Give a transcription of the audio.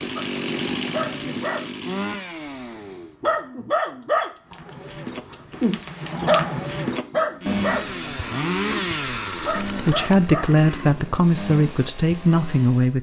which had declared that the commissary could take nothing away with